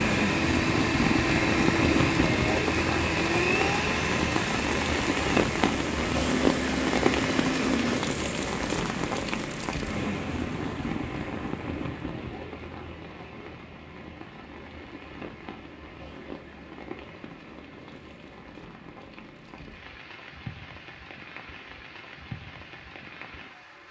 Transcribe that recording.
(no speech)